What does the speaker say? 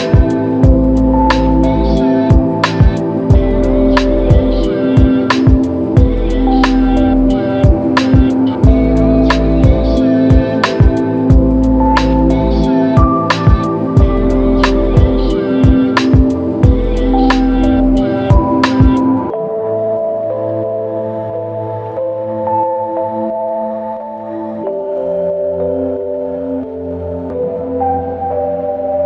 (no speech)